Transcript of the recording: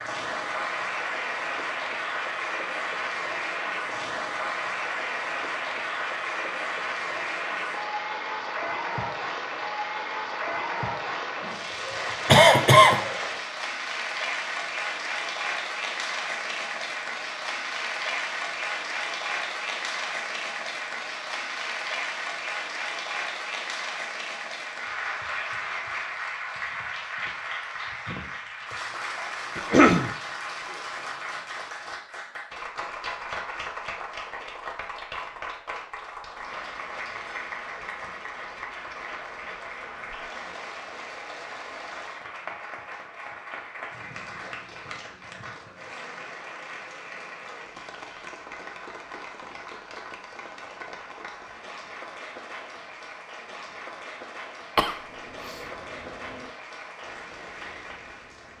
(no speech)